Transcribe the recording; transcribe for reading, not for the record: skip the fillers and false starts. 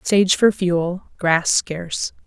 Sage for fuel, grass scarce.